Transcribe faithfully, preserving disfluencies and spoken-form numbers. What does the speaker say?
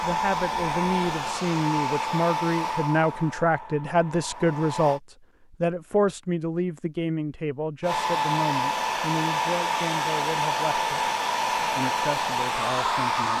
The habit or the need of seeing me, which Marguerite had now contracted, had this good result, that it forced me to leave the gaming table just at the moment when the adroit gambler would have left it, inaccessible to all sentiment.